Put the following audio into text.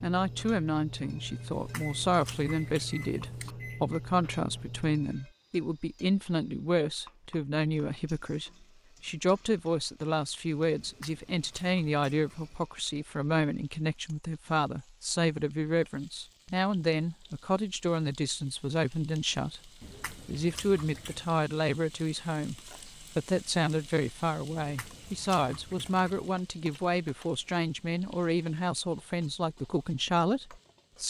And I too am 19, she thought more sorrowfully than Bessie did, of the contrast between them. It would be infinitely worse to have known you a hypocrite. She dropped her voice at the last few words, as if entertaining the idea of hypocrisy for a moment in connection with her father, savoured of irreverence. Now and then a cottage door in the distance was opened and shut, as if to admit the tired labourer to his home, but that sounded very far away. Besides, was Margaret one to give way before strange men, or even household friends like the cook and Charlotte?